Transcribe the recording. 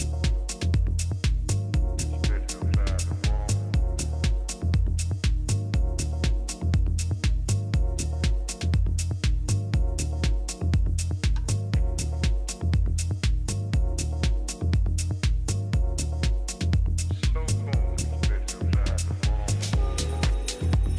(no speech)